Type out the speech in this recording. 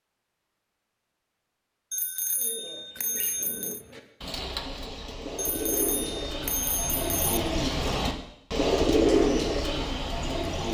(no speech)